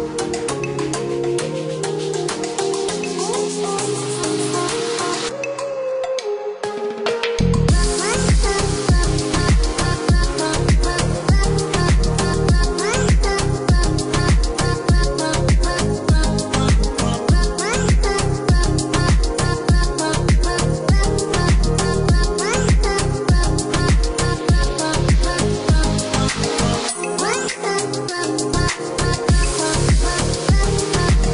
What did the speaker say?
(no speech)